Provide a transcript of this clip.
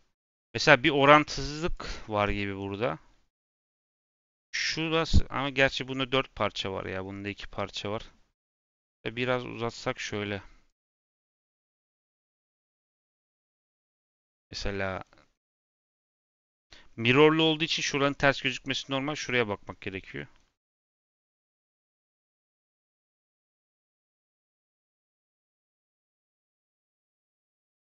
Mesela bir orantısızlık var gibi burada. Şurası ama gerçi bunda 4 parça var ya. Bunda 2 parça var. Biraz uzatsak şöyle. Mesela mirrorlu olduğu için şuranın ters gözükmesi normal. Şuraya bakmak gerekiyor.